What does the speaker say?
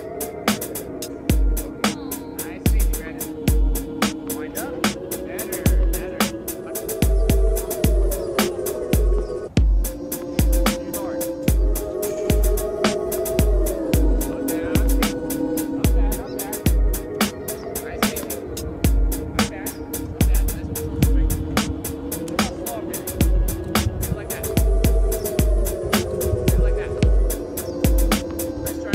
(no speech)